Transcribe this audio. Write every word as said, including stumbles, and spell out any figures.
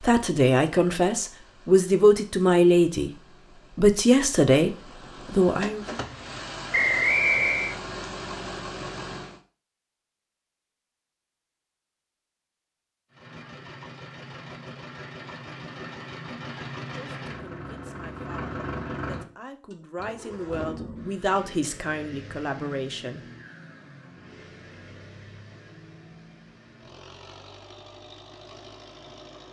Saturday, I confess, was devoted to my lady, but yesterday, though I... that I could rise in the world without his kindly collaboration.